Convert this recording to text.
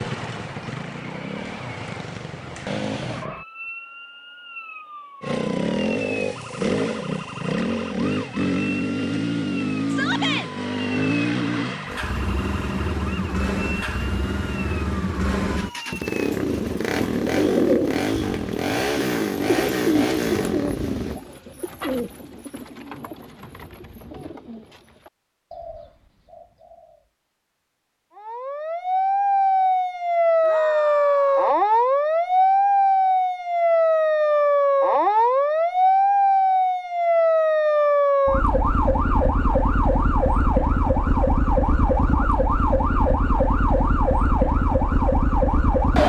(no speech)